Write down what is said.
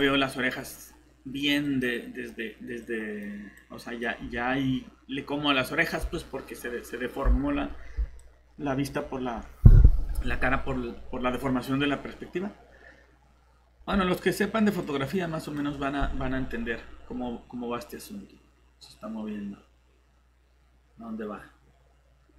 Veo las orejas bien desde o sea, ya ahí le como a las orejas, pues porque se deformó la vista por la cara, por la deformación de la perspectiva. Bueno, los que sepan de fotografía más o menos van a entender cómo va este asunto. Se está moviendo. ¿A dónde va?